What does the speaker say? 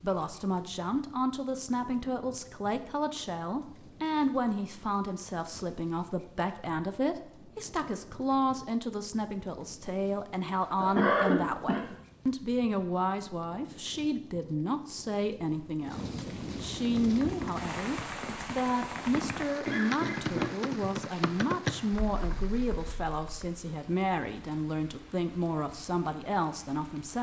Belostoma jumped onto the snapping turtle's clay-colored shell, and when he found himself slipping off the back end of it, he stuck his claws into the snapping turtle's tail and held on in that way. And being a wise wife, she did not say anything else. She knew, however, that Mr. Mud Turtle was a much more agreeable fellow since he had married and learned to think more of somebody else than of himself.